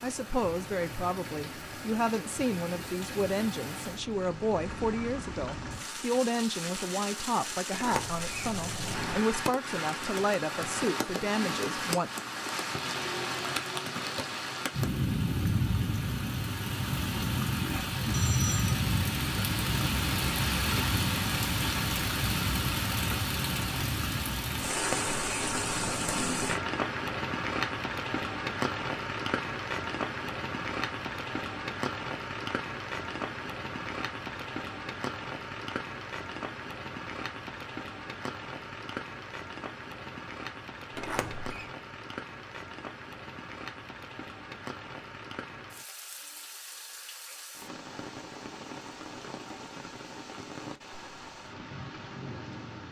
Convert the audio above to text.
I suppose, very probably, you haven't seen one of these wood engines since you were a boy 40 years ago. The old engine with a Y top like a hat on its funnel, and with sparks enough to light up a suit for damages once.